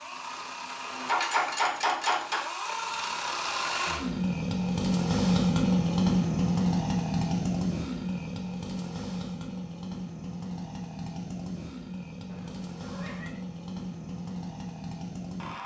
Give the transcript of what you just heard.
(no speech)